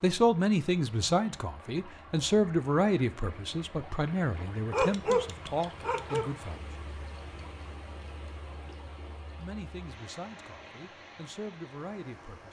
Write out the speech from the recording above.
They sold many things besides coffee and served a variety of purposes, but primarily they were temples of talk and good fellowship. Many things besides coffee and served a variety of purposes.